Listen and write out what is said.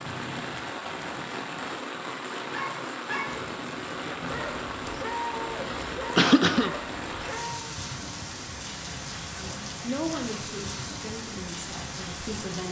No one would choose to strengthen himself with a piece of